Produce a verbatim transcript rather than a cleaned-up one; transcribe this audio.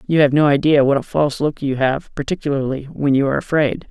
You have no idea what a false look you have, particularly when you are afraid.